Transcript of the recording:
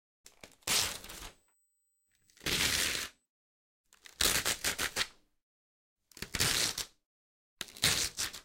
(no speech)